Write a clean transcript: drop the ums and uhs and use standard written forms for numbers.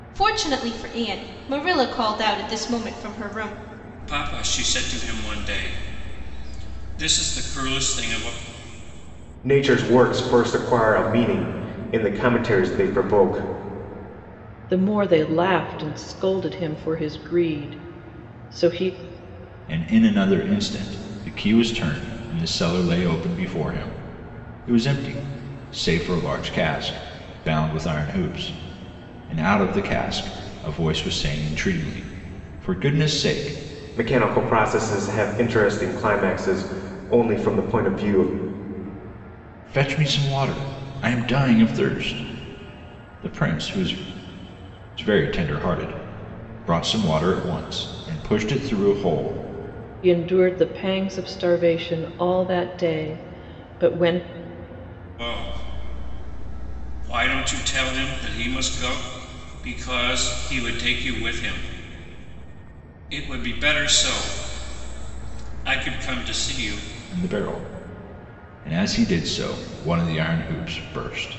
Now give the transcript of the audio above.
Fortunately for Anne, Marilla called out at this moment from her room. "Papa," she said to him one day, "this is the cruelest thing of all." Nature's works first acquire a meaning in the commentaries they provoke. The more they laughed and scolded him for his greed. And in another instant, the key was turned and the cellar lay open before him. It was empty, save for a large cask, bound with iron hoops. And out of the cask, a voice was saying entreatingly, "For goodness sake." Mechanical processes have interesting climaxes only from the point of view of... "Fetch me some water. I am dying of thirst." The prince, who was very tender-hearted, brought some water at once and pushed it through a hole. He endured the pangs of starvation all that day, but when... "Oh, why don't you tell him that he must go? Because he would take you with him. It would be better so. I could come to see you." In the barrel. And as he did so, one of the iron hoops burst.